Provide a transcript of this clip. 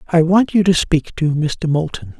I want you to speak to Mr. Moulton.